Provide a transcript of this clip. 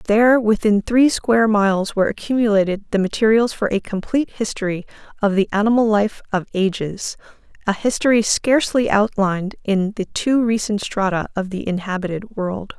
There, within 3 square miles, were accumulated the materials for a complete history of the animal life of ages, a history scarcely outlined in the 2 recent strata of the inhabited world.